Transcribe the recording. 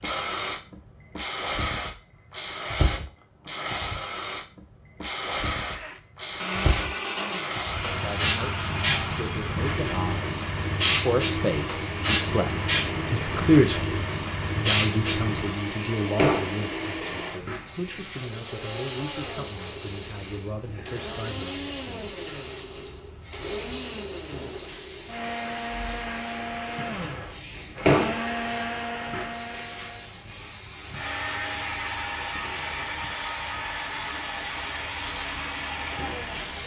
Or space, select. Just the clearest case. The Allergy Council uses your log. Which was sitting out with a whole weekly supplement when you had your Robin had first started.